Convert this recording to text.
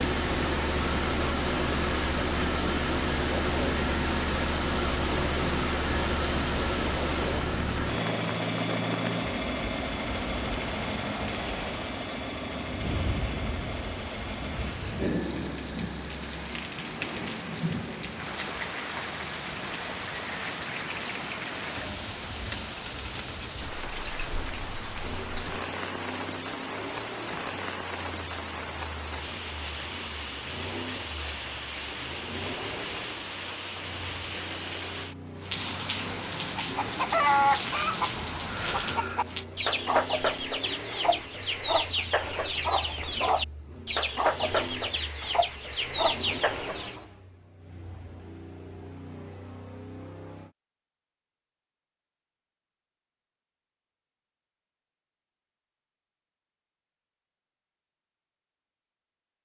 (no speech)